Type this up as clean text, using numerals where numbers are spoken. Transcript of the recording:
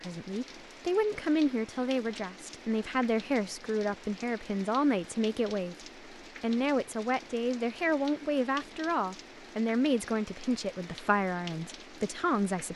Presently, they wouldn't come in here till they were dressed, and they've had their hair screwed up in hairpins all night to make it wave. And now it's a wet day, their hair won't wave after all, and their maid's going to pinch it with the fire irons. The tongs, I suppose.